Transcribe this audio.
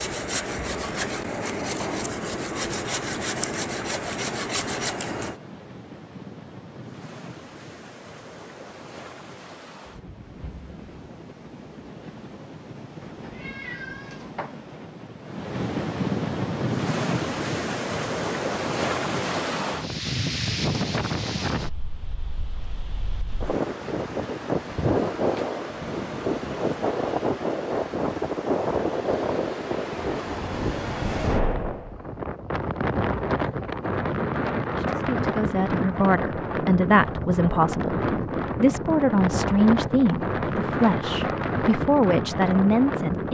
She spoke to Cosette of her garter, and that was impossible. This bordered on a strange theme, the flesh, before which that immense and